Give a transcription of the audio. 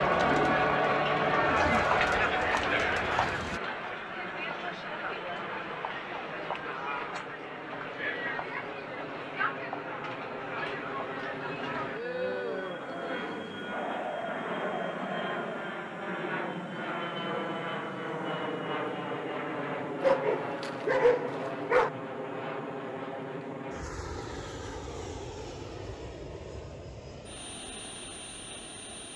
(no speech)